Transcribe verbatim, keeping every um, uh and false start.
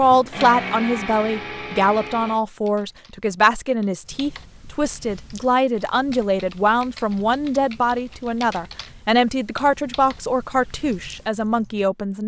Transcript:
crawled flat on his belly, galloped on all fours, took his basket in his teeth, twisted, glided, undulated, wound from one dead body to another, and emptied the cartridge box or cartouche as a monkey opens a